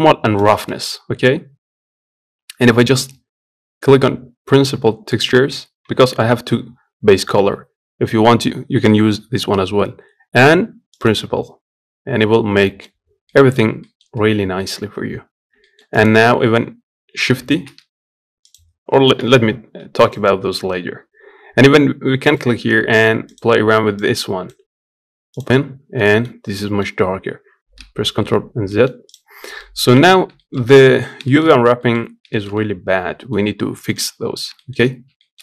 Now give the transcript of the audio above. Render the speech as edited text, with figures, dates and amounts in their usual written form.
and roughness, okay? And if I just click on principled textures, because I have 2 base color, if you want to, you can use this one as well, and principle, and it will make everything really nicely for you. And now even Shifty, or let me talk about those later. And even we can click here and play around with this one. Open, and this is much darker. Press Ctrl and Z. So now the UV unwrapping is really bad. We need to fix those, okay?